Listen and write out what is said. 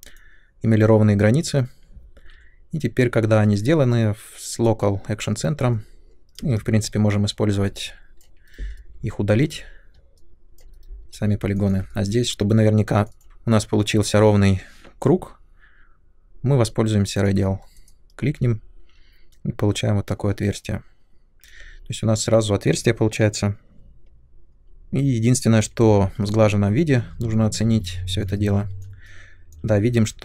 эмилированные границы. И теперь, когда они сделаны с Local Action центром, мы, в принципе, можем использовать их, удалить, сами полигоны. А здесь, чтобы наверняка у нас получился ровный круг, мы воспользуемся Radial. Кликнем и получаем вот такое отверстие. То есть у нас сразу отверстие получается. И единственное, что в сглаженном виде нужно оценить все это дело. Да, видим, что